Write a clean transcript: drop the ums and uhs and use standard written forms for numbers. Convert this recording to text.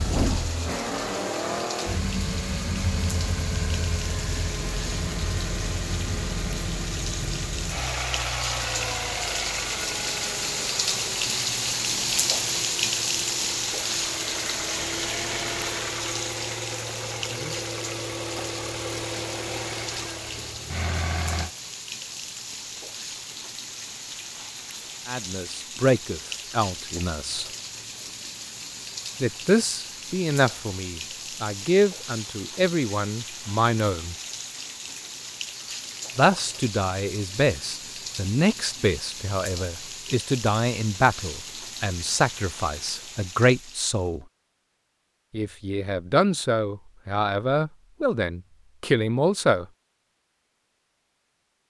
Madness breaketh out in us. Let this be enough for me. I give unto everyone mine own. Thus to die is best. The next best, however, is to die in battle and sacrifice a great soul. If ye have done so, however, well then, kill him also.